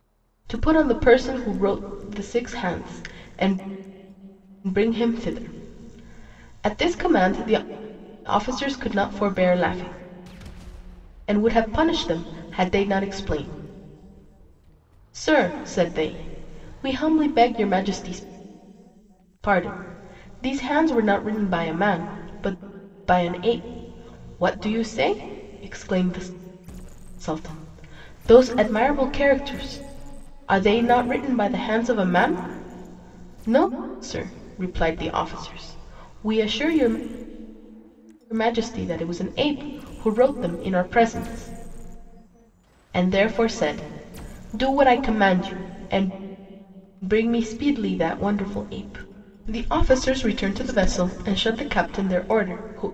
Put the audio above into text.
to put on the person who wrote the 6 hands, and bring him thither." At this command the officers could not forbear laughing, and would have punished them had they not explained. "Sir," said they, "we humbly beg your Majesty's pardon. These hands were not written by a man, but by an ape." "What do you say?" exclaimed the Sultan. "Those admirable characters, are they not written by the hands of a man?" "No, sir," replied the officers, "we assure your Majesty that it was an ape who wrote them in our presence," and therefore said, "Do what I command you, and bring me speedily that wonderful ape." The officers returned to the vessel, and showed the captain their order, who